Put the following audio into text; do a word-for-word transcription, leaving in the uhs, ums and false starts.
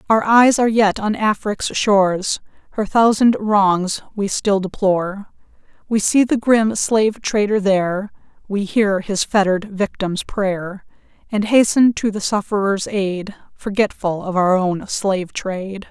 Our eyes are yet on Afric's shores, her thousand wrongs we still deplore. We see the grim slave trader there, we hear his fettered victim's prayer, and hasten to the sufferer's aid, forgetful of our own slave trade.